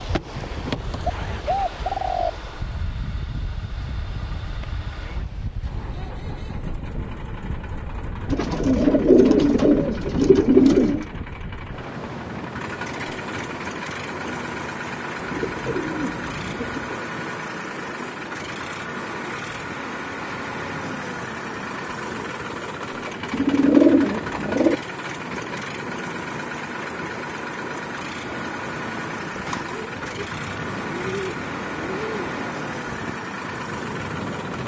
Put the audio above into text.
(no speech)